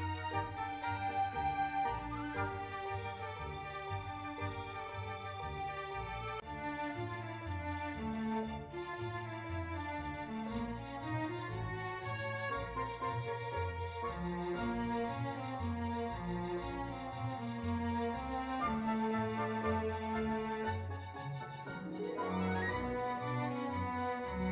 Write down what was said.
(no speech)